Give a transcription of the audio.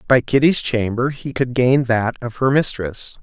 By Kitty's chamber he could gain that of her mistress.